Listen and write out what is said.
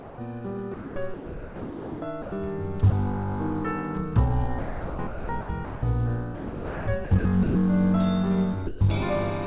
(no speech)